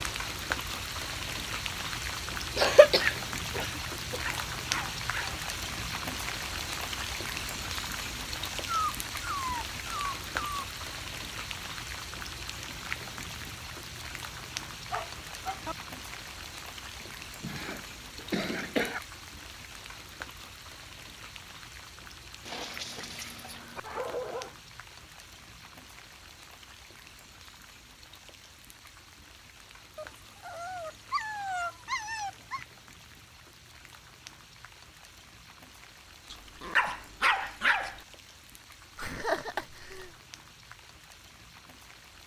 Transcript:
(no speech)